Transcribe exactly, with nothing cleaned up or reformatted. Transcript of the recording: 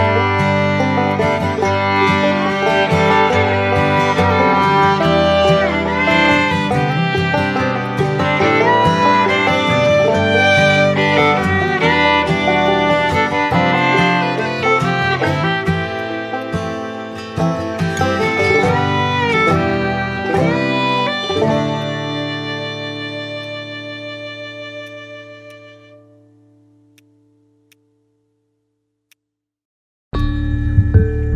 (no speech)